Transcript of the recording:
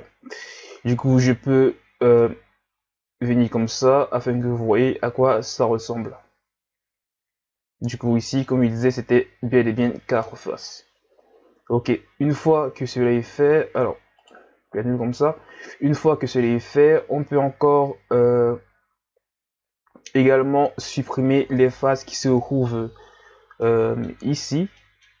Du coup, je peux venir comme ça afin que vous voyez à quoi ça ressemble. Du coup, ici, comme il disait, c'était bel et bien 4 faces. Ok, une fois que cela est fait, alors, regardez comme ça. Une fois que cela est fait, on peut encore également supprimer les faces qui se trouvent ici.